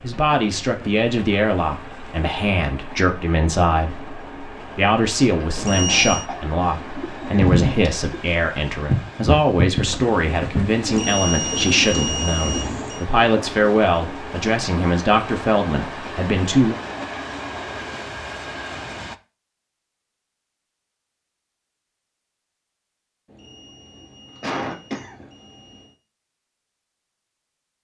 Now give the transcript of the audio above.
His body struck the edge of the airlock, and a hand jerked him inside. The outer seal was slammed shut and locked, and there was a hiss of air entering. As always, her story had a convincing element she shouldn't have known. The pilot's farewell, addressing him as Dr. Feldman, had been too